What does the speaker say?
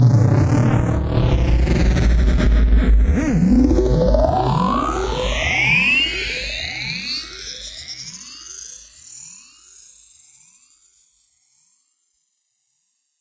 (no speech)